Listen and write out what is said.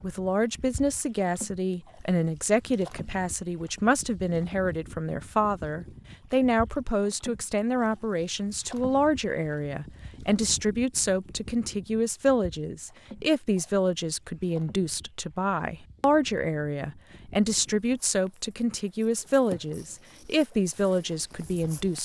With large business sagacity and an executive capacity which must have been inherited from their father, they now propose to extend their operations to a larger area and distribute soap to contiguous villages, if these villages could be induced to buy. Larger area and distribute soap to contiguous villages, if these villages could be induced